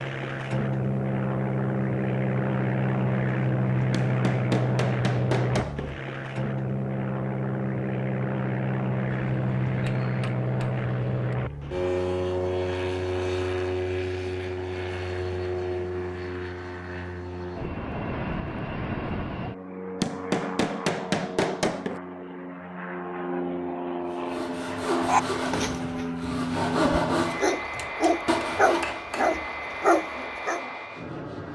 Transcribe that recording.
(no speech)